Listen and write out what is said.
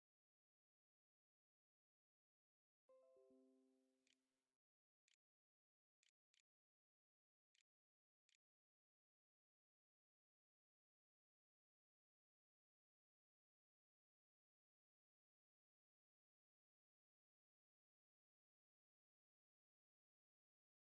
(no speech)